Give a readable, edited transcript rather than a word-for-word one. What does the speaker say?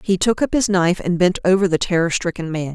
He took up his knife and bent over the terror-stricken man.